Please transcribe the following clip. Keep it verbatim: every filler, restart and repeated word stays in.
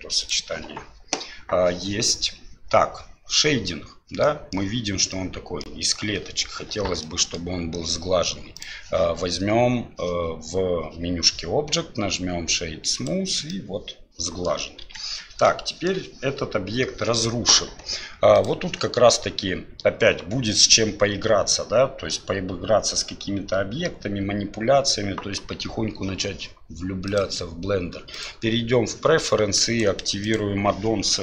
сочетание есть. Так, шейдинг. Да, мы видим, что он такой из клеточек. Хотелось бы, чтобы он был сглаженный. Возьмем в менюшке Object, нажмем Shade Smooth и вот сглаженный. Так, теперь этот объект разрушен. Вот тут как раз таки опять будет с чем поиграться, да, то есть поиграться с какими-то объектами, манипуляциями, то есть потихоньку начать влюбляться в Blender. Перейдем в Preference и активируем Add-on